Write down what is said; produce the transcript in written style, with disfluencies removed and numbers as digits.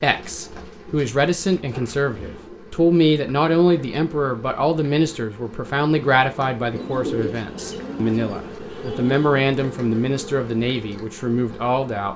X, who is reticent and conservative, told me that not only the Emperor but all the ministers were profoundly gratified by the course of events in Manila, with the memorandum from the Minister of the Navy which removed all doubt